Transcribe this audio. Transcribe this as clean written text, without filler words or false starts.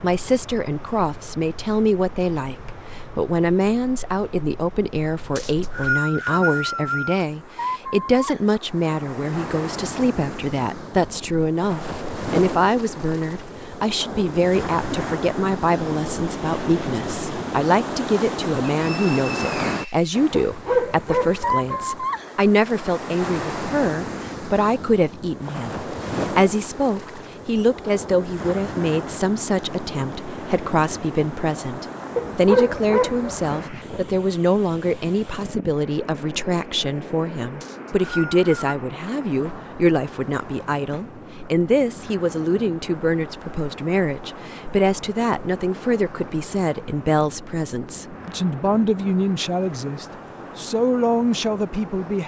My sister and Crofts may tell me what they like, but when a man's out in the open air for 8 or 9 hours every day, it doesn't much matter where he goes to sleep after that. That's true enough. And if I was Bernard, I should be very apt to forget my Bible lessons about meekness. I like to give it to a man who knows it, as you do, at the first glance. I never felt angry with her, but I could have eaten him. As he spoke, he looked as though he would have made some such attempt had Crosbie been present. Then he declared to himself that there was no longer any possibility of retraction for him. "But if you did as I would have you, your life would not be idle." In this he was alluding to Bernard's proposed marriage, but as to that nothing further could be said in Belle's presence. "And bond of union shall exist. So long shall the people be